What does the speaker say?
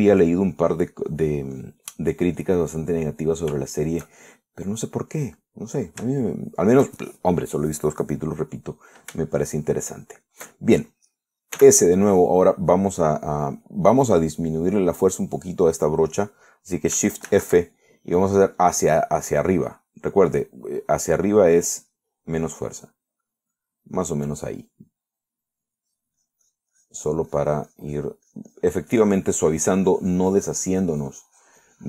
Había leído un par de críticas bastante negativas sobre la serie, pero no sé por qué. No sé, a mí, al menos, hombre, solo he visto 2 capítulos, repito, me parece interesante. Bien, ese de nuevo, ahora vamos a disminuirle la fuerza un poquito a esta brocha, así que Shift F y vamos a hacer hacia arriba. Recuerde, hacia arriba es menos fuerza, más o menos ahí. Solo para ir efectivamente suavizando, no deshaciéndonos